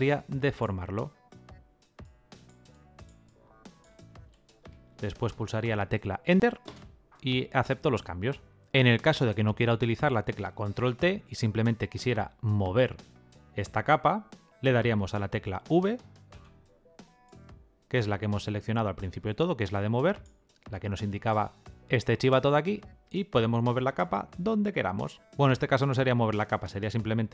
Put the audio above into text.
Podría deformarlo. Después pulsaría la tecla Enter y acepto los cambios. En el caso de que no quiera utilizar la tecla Control T y simplemente quisiera mover esta capa, le daríamos a la tecla V, que es la que hemos seleccionado al principio de todo, que es la de mover, la que nos indicaba este chivato de aquí, y podemos mover la capa donde queramos. Bueno, en este caso no sería mover la capa, sería simplemente